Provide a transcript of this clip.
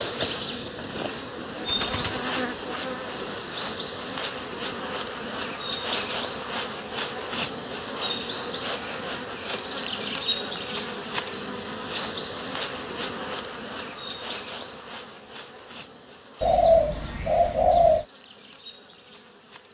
(no speech)